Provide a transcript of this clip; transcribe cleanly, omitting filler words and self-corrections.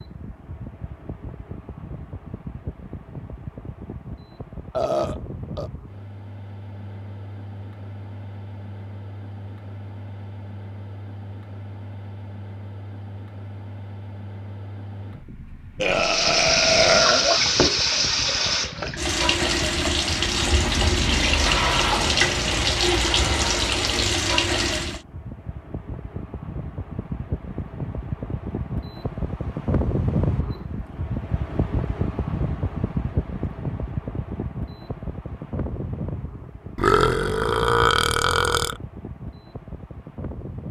(no speech)